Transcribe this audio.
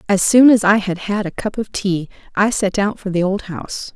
As soon as I had had a cup of tea, I set out for the old house.